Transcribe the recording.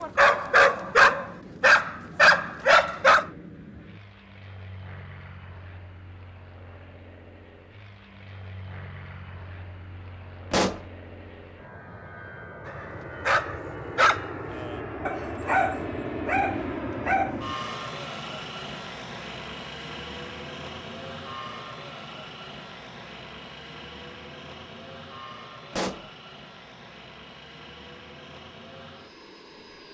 (no speech)